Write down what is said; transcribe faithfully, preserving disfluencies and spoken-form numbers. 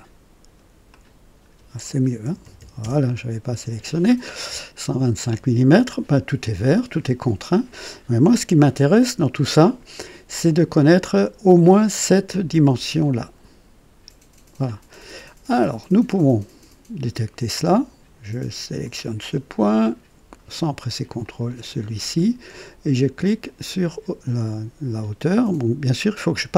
C'est mieux, hein? Voilà, je n'avais pas sélectionné. cent vingt-cinq millimètres, ben, tout est vert, tout est contraint. Mais moi, ce qui m'intéresse dans tout ça, c'est de connaître au moins cette dimension-là. Voilà. Alors, nous pouvons détecter cela. Je sélectionne ce point, sans presser contrôle celui-ci, et je clique sur la, la hauteur. Bon, bien sûr, il faut que je